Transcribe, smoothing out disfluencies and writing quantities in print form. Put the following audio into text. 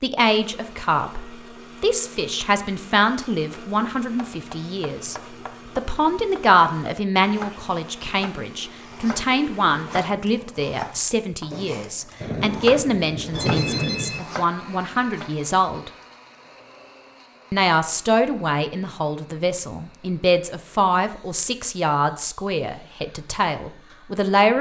The age of carp. This fish has been found to live 150 years. The pond in the garden of Emmanuel College, Cambridge, contained one that had lived there 70 years, and Gesner mentions an instance of one 100 years old. They are stowed away in the hold of the vessel, in beds of 5 or 6 yards square, head to tail, with a layer